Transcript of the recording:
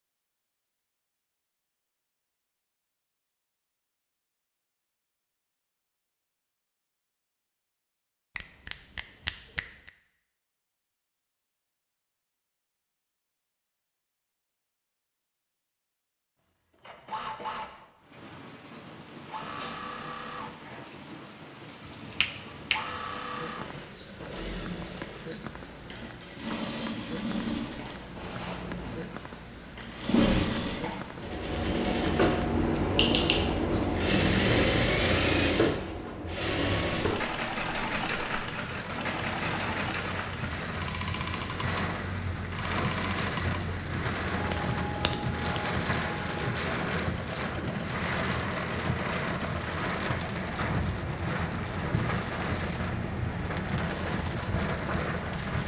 (no speech)